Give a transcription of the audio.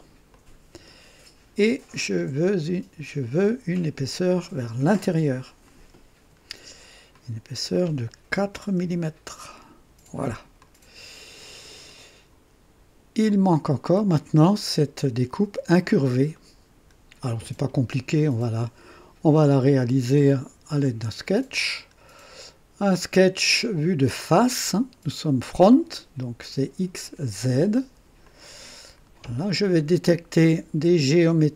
Et je veux une épaisseur vers l'intérieur. Une épaisseur de 4 mm. Voilà. Il manque encore maintenant cette découpe incurvée. Alors c'est pas compliqué, on va la réaliser à l'aide d'un sketch. Un sketch vu de face, hein. Nous sommes front, donc c'est XZ. Voilà, je vais détecter des géométries